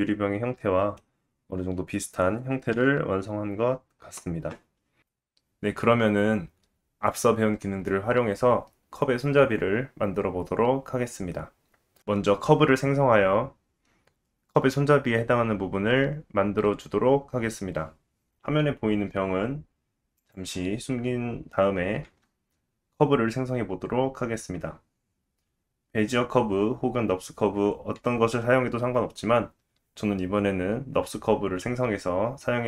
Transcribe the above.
유리병의 형태와 어느 정도 비슷한 형태를 완성한 것 같습니다. 네, 그러면은 앞서 배운 기능들을 활용해서 컵의 손잡이를 만들어 보도록 하겠습니다. 먼저 커브를 생성하여 컵의 손잡이에 해당하는 부분을 만들어 주도록 하겠습니다. 화면에 보이는 병은 잠시 숨긴 다음에 커브를 생성해 보도록 하겠습니다. 베지어 커브 혹은 넙스 커브 어떤 것을 사용해도 상관없지만 저는 이번에는 넙스 커브를 생성해서 사용해